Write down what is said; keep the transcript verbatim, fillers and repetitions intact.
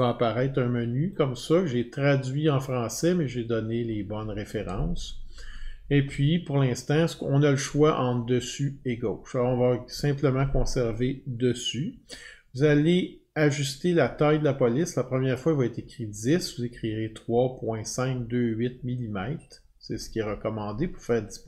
va apparaître un menu comme ça, que j'ai traduit en français, mais j'ai donné les bonnes références. Et puis, pour l'instant, on a le choix entre dessus et gauche. Alors, on va simplement conserver dessus. Vous allez ajuster la taille de la police. La première fois, il va être écrit dix. Vous écrirez trois virgule cinq deux huit millimètres. C'est ce qui est recommandé pour faire dix